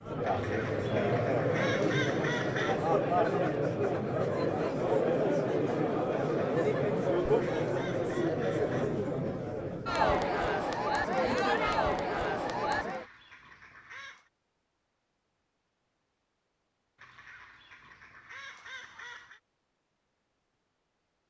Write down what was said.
(no speech)